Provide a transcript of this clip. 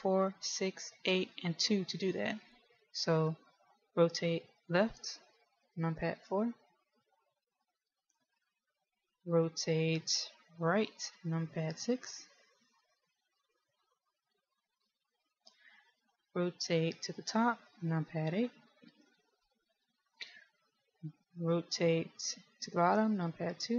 4, 6, 8, and 2 to do that. So rotate left, numpad 4. Rotate right, numpad 6. Rotate to the top, numpad 8. Rotate to the bottom, numpad 2.